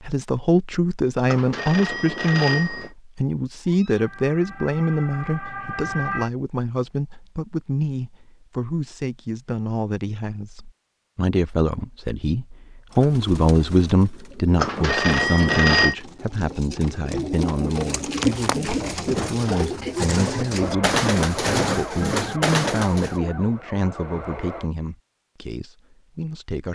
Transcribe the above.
That is the whole truth, as I am an honest Christian woman, and you will see that if there is blame in the matter, it does not lie with my husband, but with me, for whose sake he has done all that he has." "My dear fellow," said he, "Holmes, with all his wisdom, did not foresee some things which have happened since I have been on the moor. We were both good runners, and in fairly good time, but we soon found that we had no chance of overtaking him. In case, we must take our